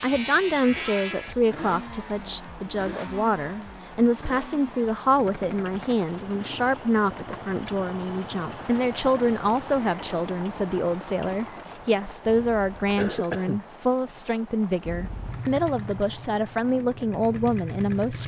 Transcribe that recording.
I had gone downstairs at 3 o'clock to fetch a jug of water, and was passing through the hall with it in my hand, when a sharp knock at the front door made me jump. "And their children also have children," said the old sailor. "Yes, those are our grandchildren, full of strength and vigour." In the middle of the bush sat a friendly looking old woman in a most